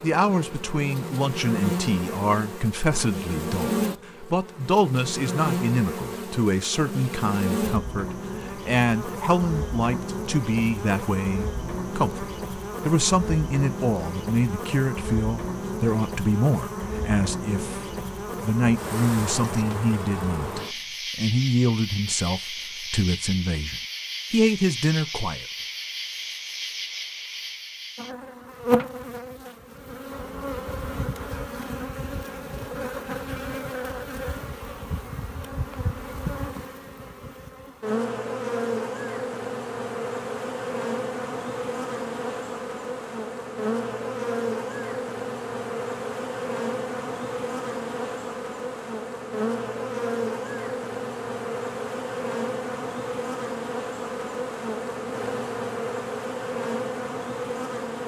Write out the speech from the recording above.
The hours between luncheon and tea are confessedly dull, but dullness is not inimical to a certain kind of comfort, and Helen liked to be that way comfortable. There was something in it all that made the curate feel there ought to be more, as if the night knew something he did not, and he yielded himself to its invasion. He ate his dinner quietly.